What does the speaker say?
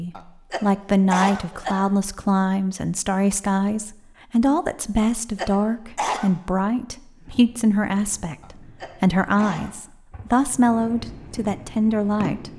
like the night of cloudless climes and starry skies, and all that's best of dark and bright meets in her aspect, and her eyes, thus mellowed to that tender light,